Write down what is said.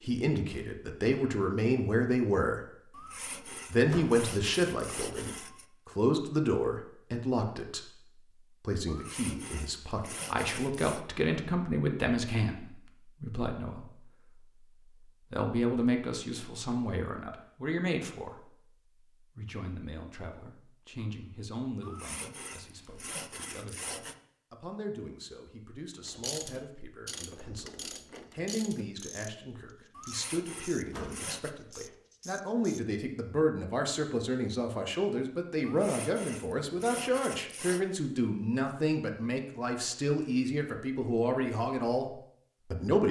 He indicated that they were to remain where they were. Then he went to the shed-like building, closed the door, and locked it, placing the key in his pocket. I shall look out to get into company with them as can, replied Noel. They'll be able to make us useful some way or another. What are you made for? Rejoined the male traveler, changing his own little bundle as he spoke to the other. Upon their doing so, he produced a small pad of paper and a pencil. Handing these to Ashton-Kirk, he stood peering at them expectantly. Not only do they take the burden of our surplus earnings off our shoulders, but they run our government for us without charge. Servants who do nothing but make life still easier for people who already hog it all. But nobody